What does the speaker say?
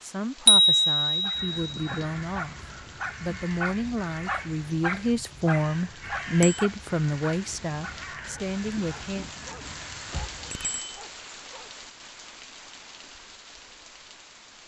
Some prophesied he would be blown off, but the morning light revealed his form, naked from the waist up, standing with him.